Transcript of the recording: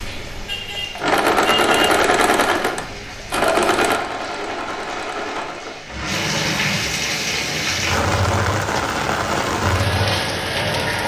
(no speech)